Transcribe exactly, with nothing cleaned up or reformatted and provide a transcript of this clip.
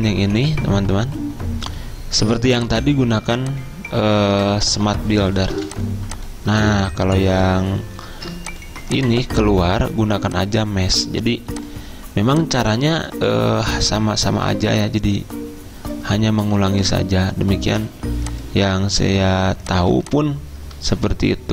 yang ini teman-teman. Seperti yang tadi gunakan uh, Smart Builder. Nah kalau yang ini keluar gunakan aja mesh. Jadi memang caranya sama-sama uh, aja ya, jadi hanya mengulangi saja. Demikian yang saya tahu pun seperti itu.